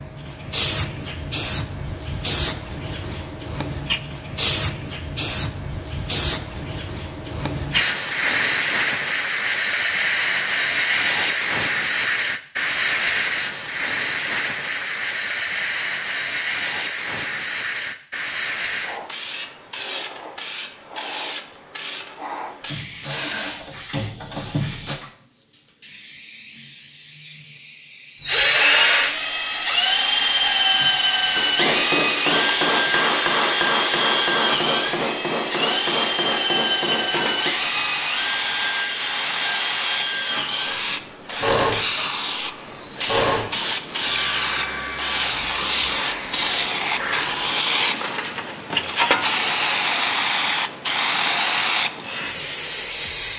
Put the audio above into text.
(no speech)